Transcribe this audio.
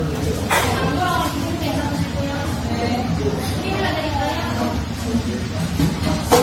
(no speech)